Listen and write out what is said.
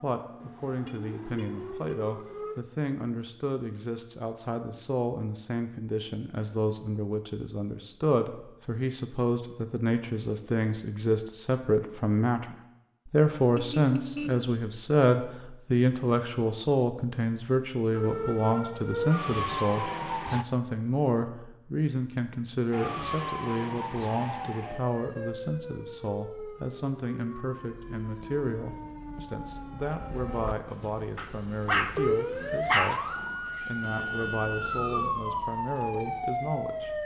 But, according to the opinion of Plato, the thing understood exists outside the soul in the same condition as those under which it is understood, for he supposed that the natures of things exist separate from matter. Therefore, since, as we have said, the intellectual soul contains virtually what belongs to the sensitive soul, and something more, reason can consider separately what belongs to the power of the sensitive soul as something imperfect and material. For instance, that whereby a body is primarily healed is health, and that whereby the soul knows primarily is knowledge.